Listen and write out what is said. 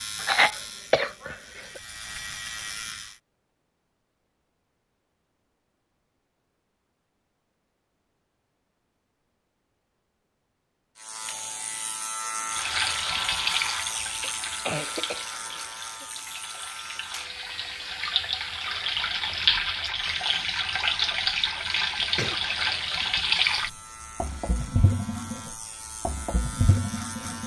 (no speech)